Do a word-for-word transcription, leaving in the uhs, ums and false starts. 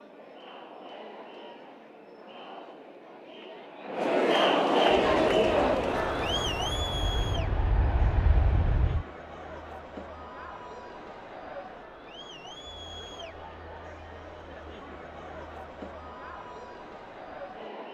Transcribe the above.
(no speech)